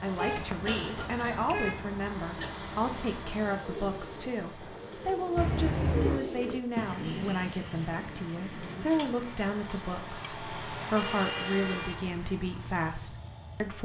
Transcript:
I like to read, and I always remember I'll take care of the books too. They will look just as new as they do now when I give them back to you." Sara looked down at the books. Her heart really began to beat fast.